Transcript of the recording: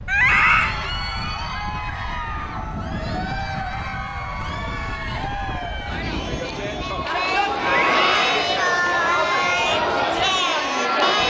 (no speech)